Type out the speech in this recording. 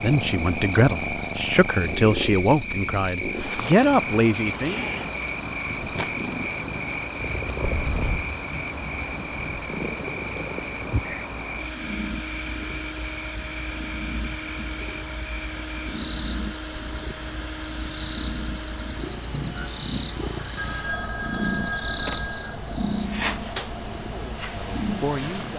Then she went to Gretel, shook her till she awoke, and cried, "Get up, lazy thing!" Before you